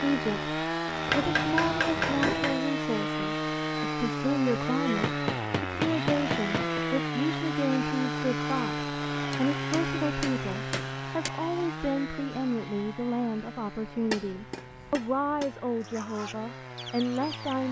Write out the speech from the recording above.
Egypt, it is one of its natural resources, its peculiar climate, its irrigation, which usually guarantees good crops, and its versatile people, has always been preeminently the land of opportunity. Arise, O Jehovah, and let thy